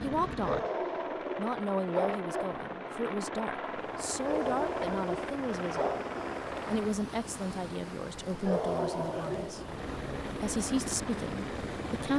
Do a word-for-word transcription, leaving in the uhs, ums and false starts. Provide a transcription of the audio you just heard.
He walked on, not knowing where he was going, for it was dark, so dark that not a thing was visible, and it was an excellent idea of yours to open the doors and the blinds. As he ceased speaking, the count